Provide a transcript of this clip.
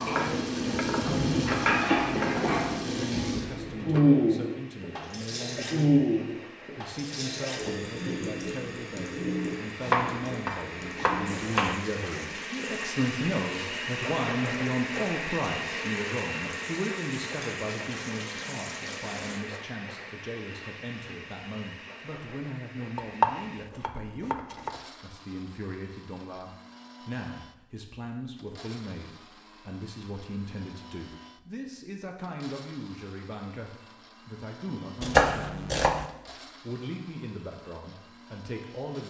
So intimately no longer dreaming. He seated himself on a little red terrible bed and fell into melancholy and gloomy reverie. Your Excellency knows that wine is beyond all price near Rome. He would have been discovered by the beating of his heart if by any mischance the jailers had entered at that moment. But when I have no more money left to pay you? Asked the infuriated Danglars. Now his plans were fully made, and this is what he intended to do. This is a kind of usury, banker, that I do not understand. Would leave me in the background and take all the